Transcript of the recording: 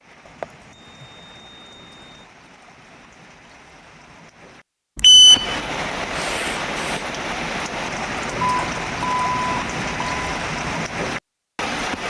(no speech)